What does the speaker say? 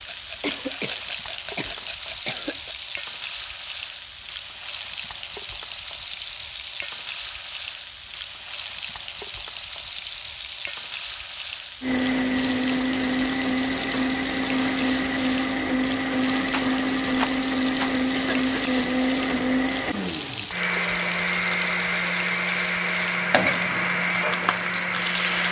(no speech)